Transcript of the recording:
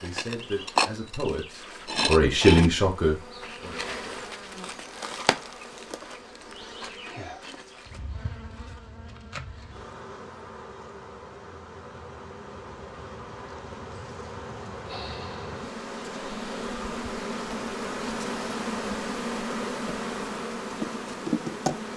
They said that as a poet, or a shilling shocker,